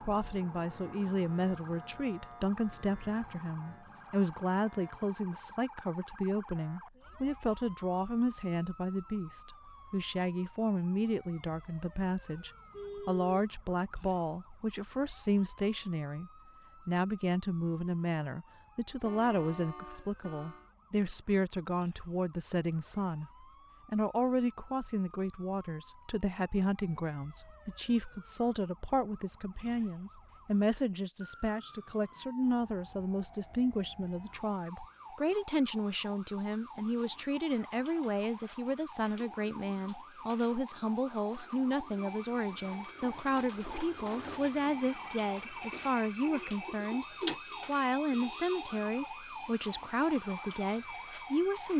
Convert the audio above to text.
Profiting by so easily a method of retreat, Duncan stepped after him, and was gladly closing the slight cover to the opening, when he felt a draw from his hand by the beast, whose shaggy form immediately darkened the passage. A large black ball, which at first seemed stationary, now began to move in a manner that to the latter was inexplicable. Their spirits are gone toward the setting sun, and are already crossing the great waters to the happy hunting grounds. The chief consulted apart with his companions, and messengers dispatched to collect certain others of the most distinguished men of the tribe. Great attention was shown to him, and he was treated in every way as if he were the son of a great man, although his humble host knew nothing of his origin. Though crowded with people, was as if dead, as far as you were concerned, while in the cemetery, which is crowded with the dead, you were